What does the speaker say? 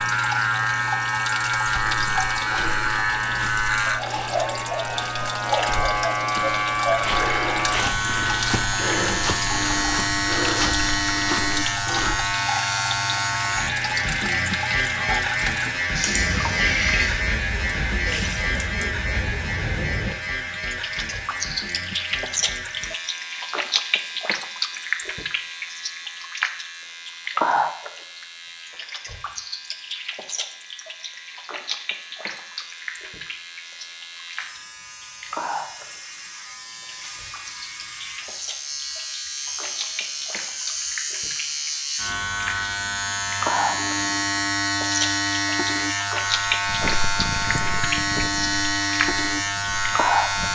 (no speech)